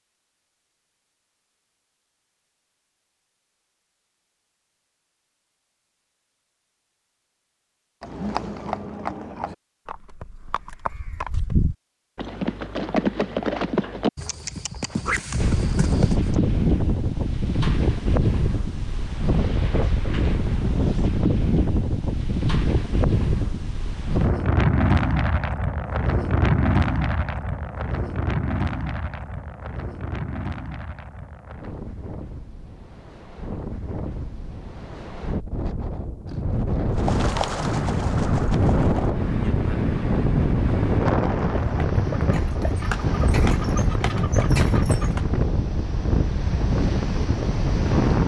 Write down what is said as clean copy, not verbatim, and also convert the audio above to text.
(no speech)